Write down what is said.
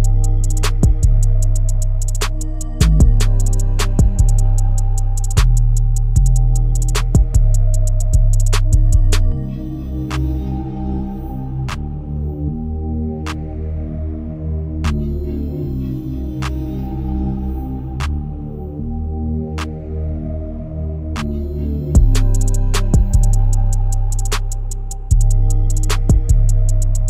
(no speech)